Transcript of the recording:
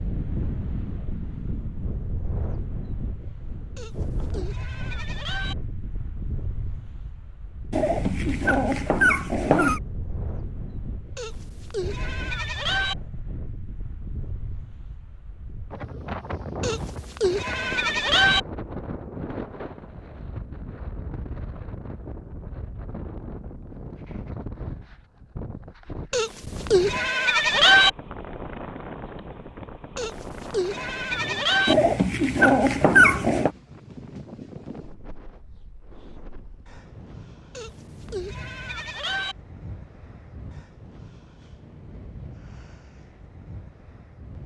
(no speech)